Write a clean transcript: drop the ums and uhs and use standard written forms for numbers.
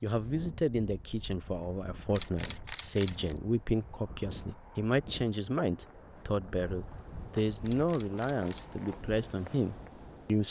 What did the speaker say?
You have visited in the kitchen for over a fortnight, said Jane, weeping copiously. He might change his mind, thought Beryl. There is no reliance to be placed on him. You